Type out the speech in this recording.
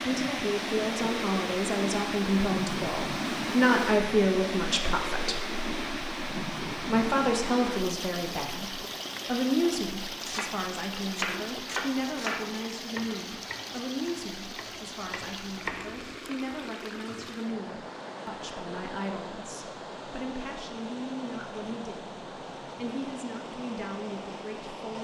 Kentucky Fields on holidays, I was often compelled to go, not, I fear, with much profit. My father's health was very bad. Of amusement, as far as I can remember, he never recognized the moon. Of amusement, as far as I can remember, he never recognized the moon, touched by my idleness. But in passion he knew not what he did, and he has knocked me down with the great full